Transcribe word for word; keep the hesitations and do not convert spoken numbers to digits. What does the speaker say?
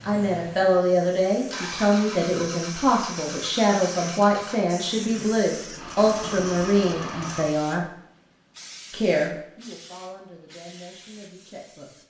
I met a fellow the other day who told me that it was impossible that shadows on white sand should be blue, ultramarine as they are. Care, you will fall under the damnation of your checkbook.